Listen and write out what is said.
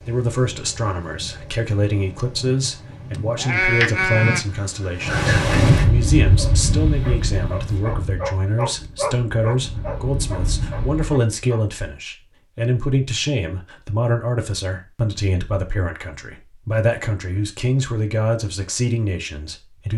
They were the first astronomers, calculating eclipses and watching the periods of planets and constellations. Museums still may be examined the work of their joiners, stonecutters, goldsmiths, wonderful in skill and finish, and in putting to shame the modern artificer unattained by the parent country, by that country whose kings were the gods of succeeding nations,